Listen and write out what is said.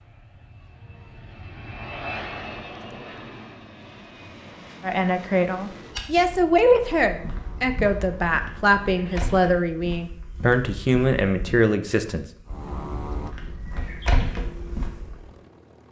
And a cradle. Yes, away with her, echoed the bat, flapping his leathery wing. Return to human and material existence.